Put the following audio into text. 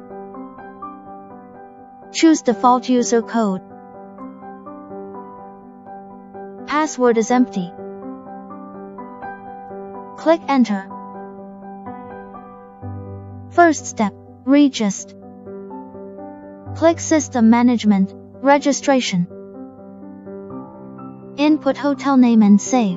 Choose default user code. Password is empty. Click Enter. First step, Register. Click System Management, Registration. Input hotel name and save.